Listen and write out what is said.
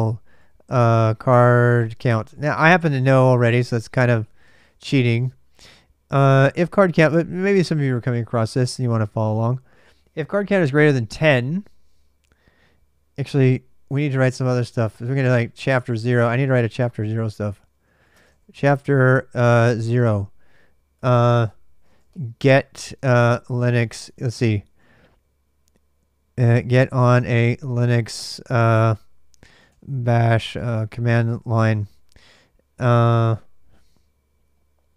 card count. Now I happen to know already, so that's kind of cheating. If card count, but maybe some of you are coming across this and you want to follow along. If card count is greater than 10, actually, we need to write some other stuff. We're going to like chapter 0. I need to write a chapter 0 stuff. Chapter 0. Get Linux. Let's see. Get on a Linux bash command line.